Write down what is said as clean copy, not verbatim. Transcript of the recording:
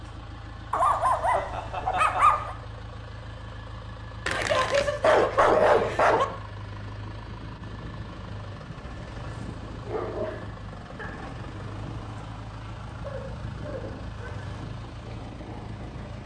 (no speech)